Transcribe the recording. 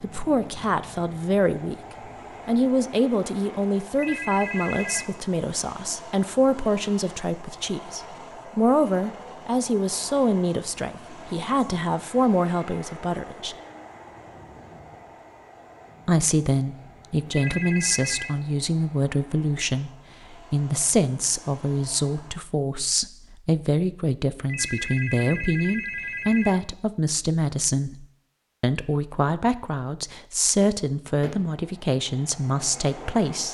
The poor cat felt very weak, and he was able to eat only 35 mullets with tomato sauce and 4 portions of tripe with cheese. Moreover, as he was so in need of strength, he had to have 4 more helpings of butteridge. I see then, if gentlemen insist on using the word revolution in the sense of a resort to force, a very great difference between their opinion and that of Mr. Madison. Or required by crowds, certain further modifications must take place.